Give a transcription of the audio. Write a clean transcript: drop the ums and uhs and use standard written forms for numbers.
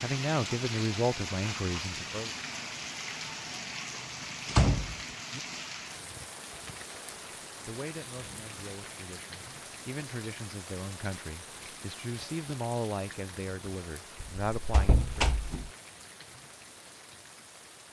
Having now given the result of my inquiries into both. The way that most men deal with traditions, even traditions of their own country, is to receive them all alike as they are delivered, without applying any further.